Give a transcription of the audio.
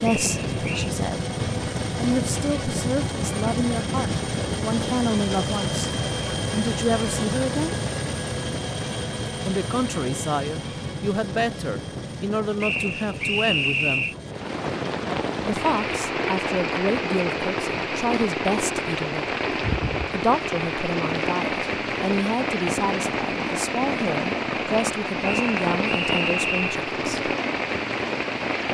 Yes, she said, and you have still preserved this love in your heart. One can only love once. And did you ever see her again? On the contrary, sire. You had better, in order not to have to end with them. The fox, after a great deal of coaxing, tried his best to eat her. The doctor had put him on a diet, and he had to be satisfied with a small hare dressed with a dozen young and tender spring chickens.